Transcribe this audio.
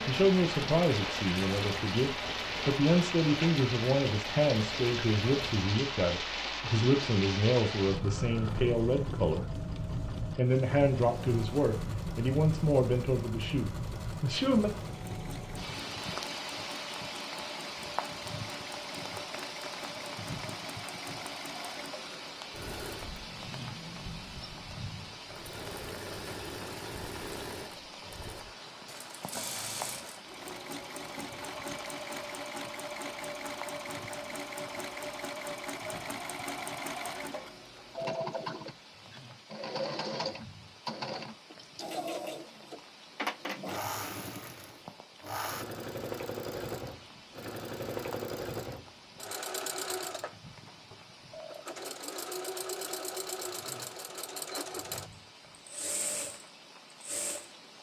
He showed no surprise at seeing another figure, but the unsteady fingers of one of his hands strayed to his lips as he looked at it. His lips and his nails were of the same pale red color. And then the hand dropped to his work, and he once more bent over the shoe. Monsieur,